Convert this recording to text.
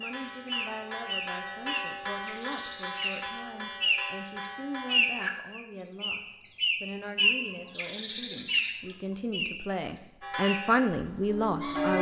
money driven by love or by friendship brought her luck for a short time, and she soon won back all we had lost. But in our greediness or imprudence, we continued to play. And finally, we lost our